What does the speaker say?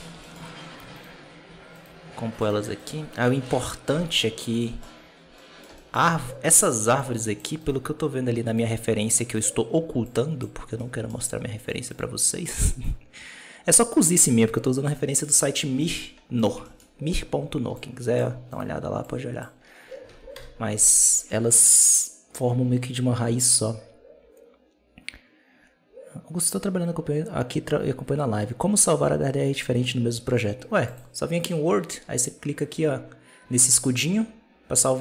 Compor elas aqui. O importante é que essas árvores aqui, pelo que eu tô vendo ali na minha referência, que eu estou ocultando, porque eu não quero mostrar minha referência pra vocês. É só cozice minha, porque eu tô usando a referência do site mir.no. Quem quiser dar uma olhada lá, pode olhar. Mas elas formam meio que de uma raiz só. Augusto, estou trabalhando aqui e acompanhando a live. Como salvar HDR diferente no mesmo projeto? Ué, só vem aqui em Word, aí você clica aqui ó, nesse escudinho para salvar.